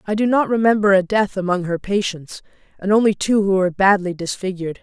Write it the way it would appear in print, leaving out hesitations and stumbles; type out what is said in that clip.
I do not remember a death among her patients, and only 2 who were badly disfigured.